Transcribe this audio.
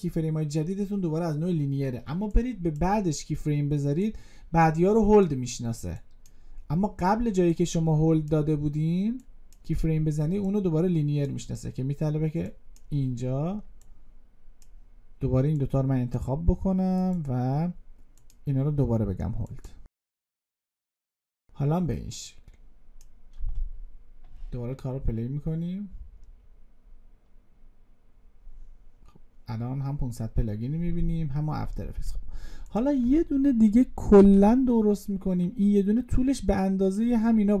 کی فریم‌های جدیدتون دوباره از نوع لینیره، اما برید به بعدش کی فریم بذارید بعدی‌ها رو هولد میشناسه. اما قبل جایی که شما هولد داده بودین کی فریم بزنی اونو دوباره لینیر میشناسه که میطلبه که اینجا دوباره این دوتا رو من انتخاب بکنم و اینا رو دوباره بگم هولد. حالا به این شکل دوباره کار رو پلی میکنیم. الان هم 500 پلاگین میبینیم هم افتر افکتس. حالا یه دونه دیگه کلا درست میکنیم. این یه دونه طولش به اندازه همینا